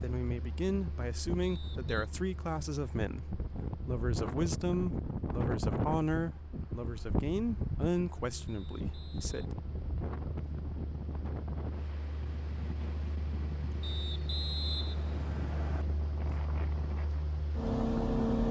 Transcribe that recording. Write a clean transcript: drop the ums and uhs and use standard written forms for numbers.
then we may begin by assuming that there are three classes of men: lovers of wisdom, lovers of honor, lovers of gain. Unquestionably, sit.